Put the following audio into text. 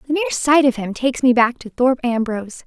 The mere sight of him takes me back to Thorpe Ambrose.